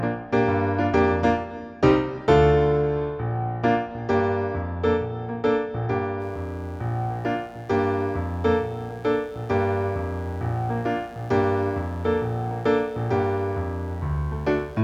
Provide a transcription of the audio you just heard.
(no speech)